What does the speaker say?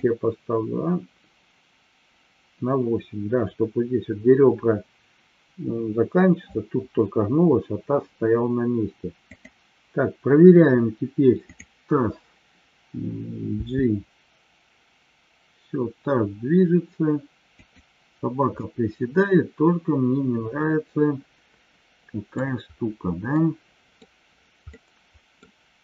я поставлю на 8, да, чтобы вот здесь вот где ребра заканчивается, тут только гнулось, а таз стоял на месте. Так, проверяем теперь таз G. Все, таз движется, собака приседает, только мне не нравится какая штука, да?